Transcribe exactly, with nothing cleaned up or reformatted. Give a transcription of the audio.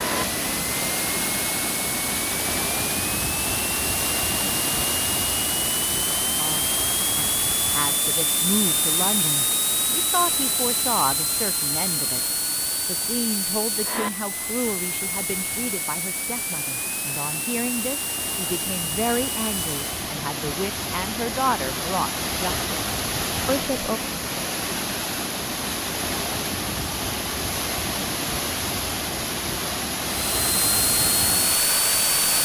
As for this move to London, we thought he foresaw the certain end of it. The queen told the king how cruelly she had been treated by her stepmother, and on hearing this, he became very angry and had the witch and her daughter brought to justice.